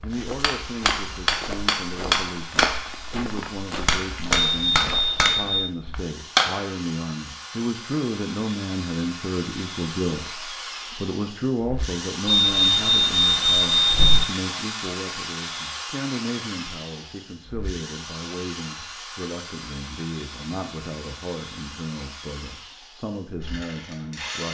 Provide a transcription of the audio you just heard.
In the order of things which had sprung from the Revolution, he was one of the great men of England, high in the state, high in the army. It was true that no man had incurred equal guilt, but it was true also that no man had it in his power to make equal reparation. Scandinavian powers he conciliated by waving, reluctantly indeed, and not without a hard internal struggle, some of his maritime rights.